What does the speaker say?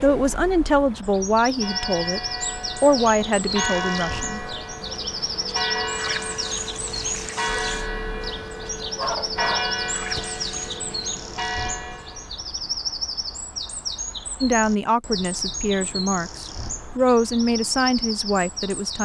though it was unintelligible why he had told it, or why it had to be told in Russian. Down the awkwardness of Pierre's remarks, rose and made a sign to his wife that it was time